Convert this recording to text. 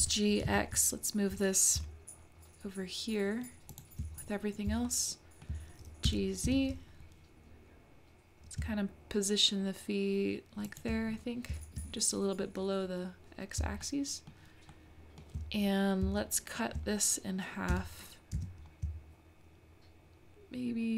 GX. Let's move this over here with everything else. GZ. Let's kind of position the feet like there, I think, just a little bit below the x-axis. And let's cut this in half. Maybe